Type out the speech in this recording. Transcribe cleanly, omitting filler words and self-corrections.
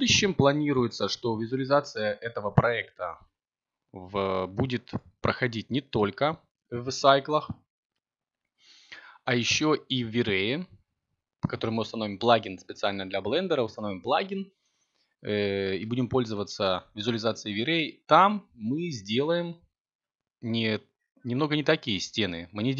В будущем планируется, что визуализация этого проекта будет проходить не только в сайклах, а еще и в V-Ray, в котором мы установим плагин специально для Blender, установим плагин и будем пользоваться визуализацией V-Ray. Там мы сделаем немного не такие стены. Мы не